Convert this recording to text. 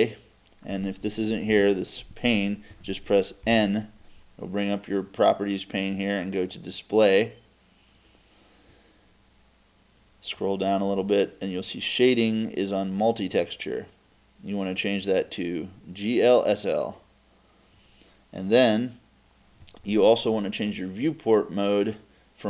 and if this isn't here, this pane, just press N. It'll bring up your properties pane here and go to display. Scroll down a little bit and you'll see shading is on multi-texture. You want to change that to GLSL. And then you also want to change your viewport mode